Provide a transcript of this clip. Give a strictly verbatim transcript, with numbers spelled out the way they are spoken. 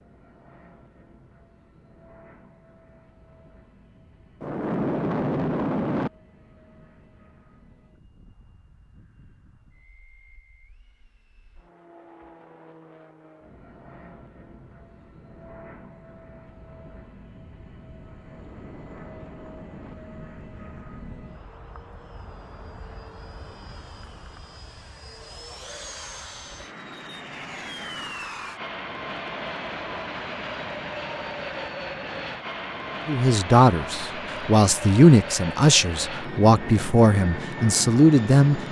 His daughters, whilst the eunuchs and ushers walked before him and saluted them